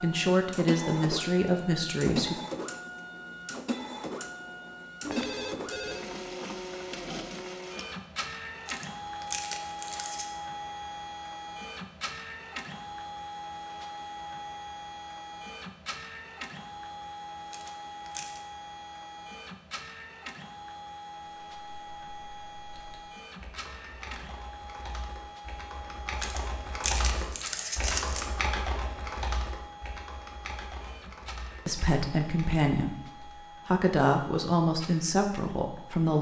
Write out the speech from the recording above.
In short, it is the mystery of mysteries. His pet and companion. Hakadah was almost inseparable from the